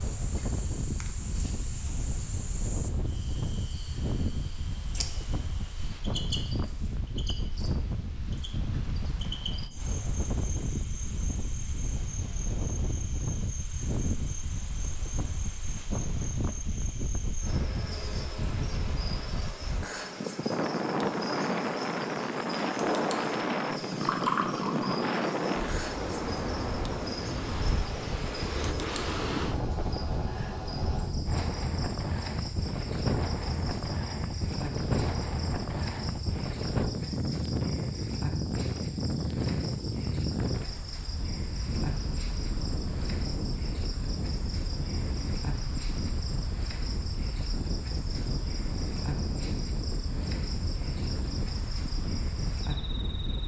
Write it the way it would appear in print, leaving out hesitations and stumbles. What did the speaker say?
(no speech)